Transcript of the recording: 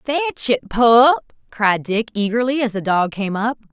"Fetch it, pup!" cried Dick eagerly as the dog came up.